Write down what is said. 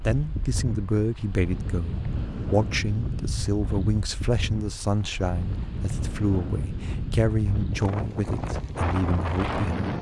Then, kissing the bird, he bade it go, watching the silver wings flash in the sunshine as it flew away, carrying joy with it and leaving hope behind.